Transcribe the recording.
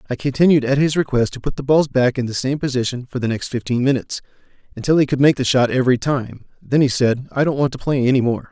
I continued at his request to put the balls back in the same position for the next 15 minutes, until he could make the shot every time. Then he said, "I don't want to play anymore."